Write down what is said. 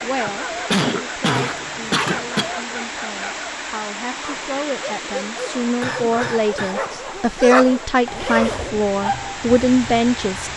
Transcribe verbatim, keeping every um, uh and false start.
Well, I'll have to throw it at them sooner or later. A fairly tight plank floor, wooden benches,